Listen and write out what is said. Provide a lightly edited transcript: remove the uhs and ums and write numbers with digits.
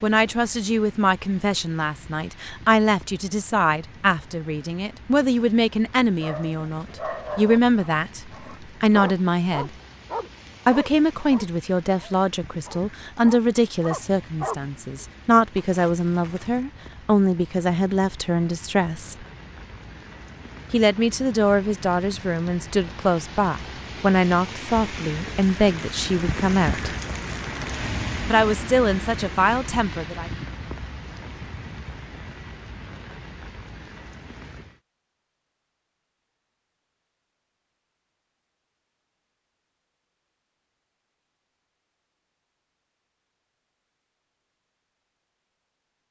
When I trusted you with my confession last night, I left you to decide, after reading it, whether you would make an enemy of me or not. You remember that?" I nodded my head. "I became acquainted with your deaf lodger, Cristel, under ridiculous circumstances, not because I was in love with her, only because I had left her in distress." He led me to the door of his daughter's room and stood close by, when I knocked softly and begged that she would come out. But I was still in such a vile temper that I